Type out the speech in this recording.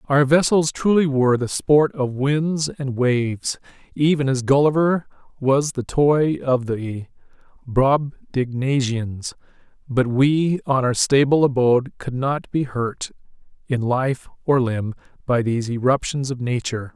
Our vessels truly were the sport of winds and waves, even as Gulliver was the toy of the Brobdingnagians. But we, on our stable abode, could not be hurt in life or limb by these eruptions of nature.